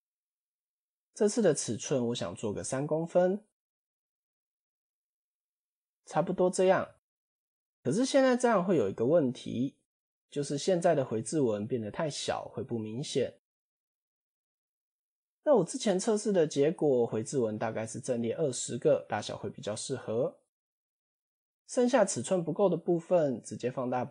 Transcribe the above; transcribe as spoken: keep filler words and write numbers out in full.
这次的尺寸我想做个三公分，差不多这样。可是现在这样会有一个问题，就是现在的回字纹变得太小，会不明显。那我之前测试的结果，回字纹大概是阵列二十个，大小会比较适合。剩下尺寸不够的部分，直接放大